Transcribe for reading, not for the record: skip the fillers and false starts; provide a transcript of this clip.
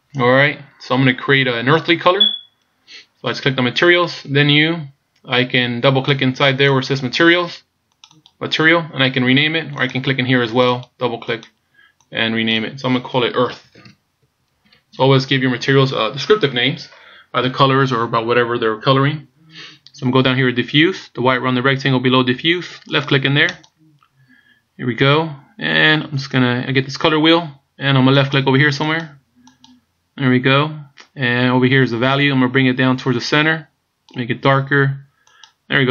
Alright, so I'm going to create an earthly color. So let's click on materials, then I can double click inside there where it says material, and I can rename it, or I can click in here as well, double click and rename it. So I'm going to call it earth. So always give your materials descriptive names by the colors or about whatever they're coloring. So I'm going to go down here to diffuse, the white around the rectangle below diffuse, left click in there. Here we go, and I'm just going to get this color wheel, and I'm going to left click over here somewhere. There we go, and over here is the value. I'm going to bring it down towards the center, make it darker.